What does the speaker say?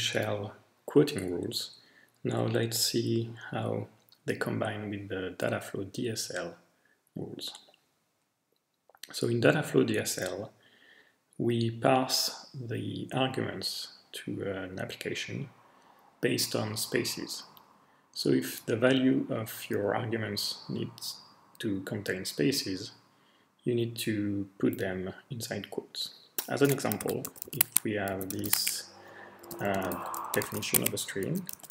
shell quoting rules. Now let's see how they combine with the Dataflow DSL rules. So in Dataflow DSL, we pass the arguments to an application based on spaces. So if the value of your arguments needs to contain spaces, you need to put them inside quotes. As an example, if we have this definition of a string,